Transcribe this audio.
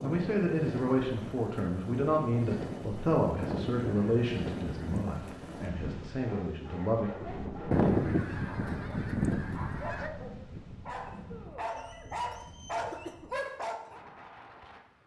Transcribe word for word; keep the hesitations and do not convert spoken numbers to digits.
When we say that it is a relation of four terms, we do not mean that Othello has a certain relation to Desdemona and has the same relation to loving.